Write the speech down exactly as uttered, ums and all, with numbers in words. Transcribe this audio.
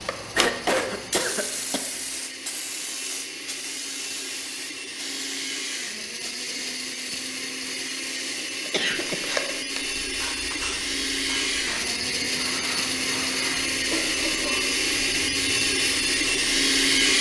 (no speech)